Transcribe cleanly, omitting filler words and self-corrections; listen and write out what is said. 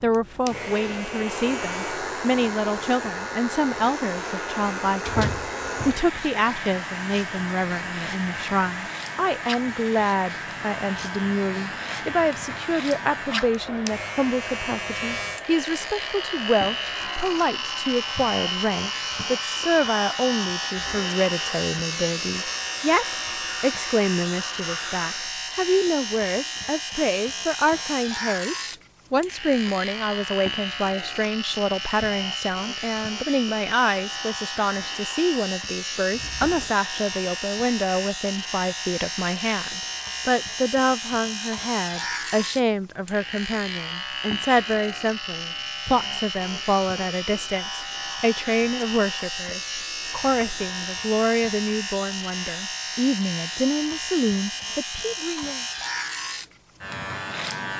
There were folk waiting to receive them, many little children, and some elders of childlike heart, who took the ashes and laid them reverently in the shrine. "I am glad," I answered demurely. "If I have secured your approbation in that humble capacity, he is respectful to wealth, polite to acquired rank, but servile only to hereditary nobility." "Yes," exclaimed the mischievous Bat. "Have you no words of praise for our kind host?" One spring morning I was awakened by a strange little pattering sound, and, opening my eyes, was astonished to see one of these birds on the sash of the open window within 5 feet of my hand. But the dove hung her head, ashamed of her companion, and said very simply. Flocks of them followed at a distance, a train of worshippers, chorusing the glory of the newborn wonder. Evening at dinner in the saloon, the pea green